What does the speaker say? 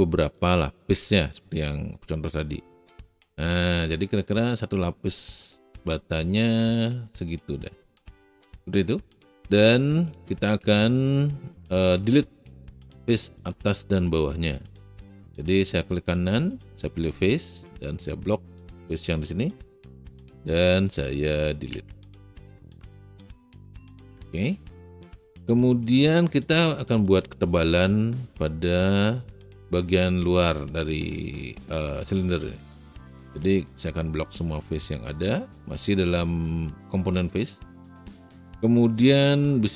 beberapa lapisnya seperti yang contoh tadi. Nah, jadi kira-kira satu lapis batanya segitu deh. Seperti itu. Dan kita akan delete face atas dan bawahnya. Jadi saya klik kanan, saya pilih face dan saya blok face yang di sini dan saya delete. Oke. Kemudian kita akan buat ketebalan pada bagian luar dari silinder ini. Jadi saya akan blok semua face yang ada, masih dalam komponen face. Kemudian bisa